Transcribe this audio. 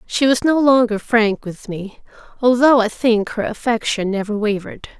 She was no longer frank with me, although I think her affection never wavered.